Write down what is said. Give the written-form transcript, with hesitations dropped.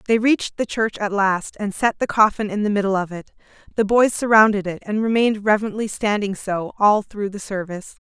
They reached the church at last and set the coffin in the middle of it. The boys surrounded it and remained reverently standing so all through the service.